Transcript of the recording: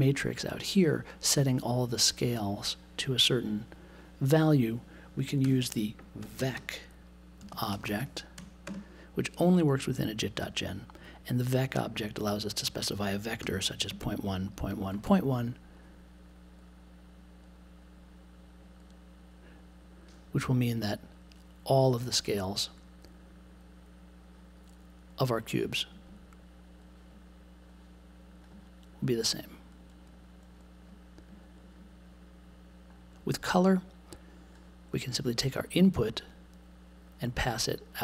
matrix out here, setting all the scales to a certain value, we can use the vec object, which only works within a jit.gen. And the vec object allows us to specify a vector such as 0.1, 0.1, 0.1, which will mean that all of the scales of our cubes will be the same. With color, we can simply take our input and pass it out.